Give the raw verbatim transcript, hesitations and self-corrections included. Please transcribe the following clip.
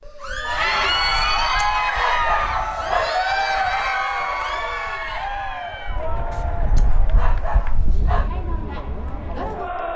(no speech)